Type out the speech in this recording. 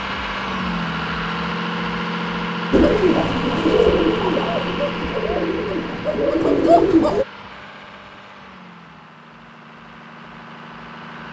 (no speech)